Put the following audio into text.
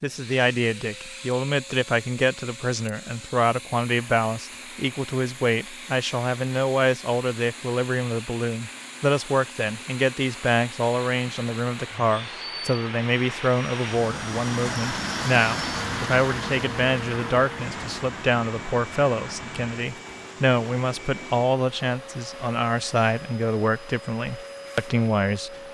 This is the idea, Dick. You'll admit that if I can get to the prisoner and throw out a quantity of ballast equal to his weight, I shall have in no wise altered the equilibrium of the balloon. Let us work then, and get these bags all arranged on the rim of the car, so that they may be thrown overboard with one movement. Now, if I were to take advantage of the darkness to slip down to the poor fellow, said Kennedy. No, we must put all the chances on our side and go to work differently. Collecting wires.